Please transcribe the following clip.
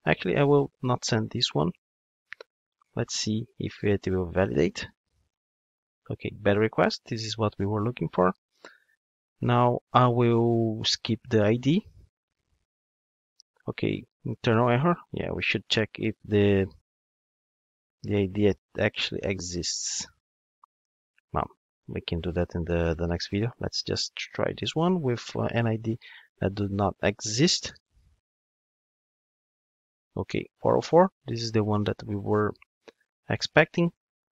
Actually, I will not send this one. Let's see if it will validate. Okay, bad request. This is what we were looking for. Now I will skip the ID. Okay, internal error. Yeah, we should check if the ID actually exists. Well, we can do that in the next video. Let's just try this one with an ID that does not exist. Okay, 404. This is the one that we were expecting.